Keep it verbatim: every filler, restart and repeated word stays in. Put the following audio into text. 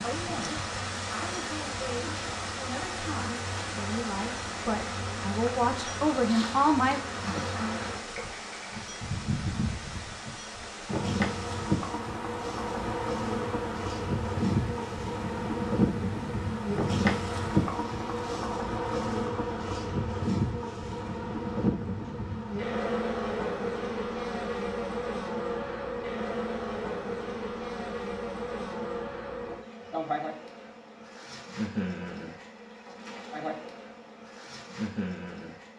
Oh yeah, I will go away another time when you like, but I will watch over him all my time. Don't fight her. Mm-hmm. Fight her. Mm-hmm.